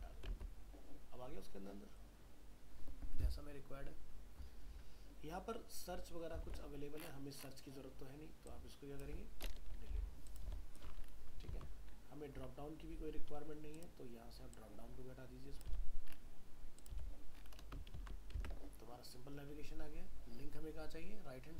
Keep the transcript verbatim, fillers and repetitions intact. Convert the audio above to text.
अब आ गया उसके अंदर अंदर जैसा मैं रिक्वायर्ड है। यहाँ पर सर्च वगैरह कुछ अवेलेबल है, हमें सर्च की ज़रूरत तो है नहीं, तो आप इसको क्या करेंगे डिलीट। ठीक है, हमें ड्रॉप डाउन की भी कोई रिक्वायरमेंट नहीं है, तो यहाँ से आप ड्रॉप डाउन को हटा दीजिए इसको। तो हमारा सिंपल नेविगेशन आ गया। लिंक हमें कहाँ चाहिए, राइट हैंड